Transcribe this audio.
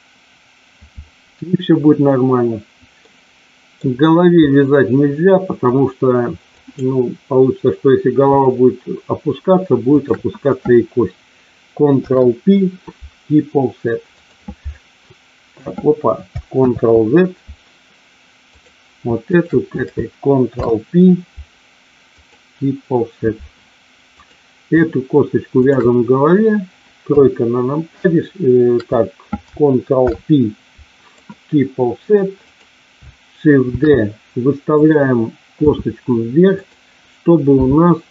И все будет нормально. В голове вязать нельзя, потому что получится, что если голова будет опускаться и кость. Ctrl-P, Keep Offset. Опа, Ctrl-Z. Вот эту к этой. Ctrl-P, Keep Offset. Эту косточку вяжем в голове. Тройка на нампаде. Так, Ctrl-P, Keep Offset. Shift-D. Выставляем косточку вверх, чтобы у нас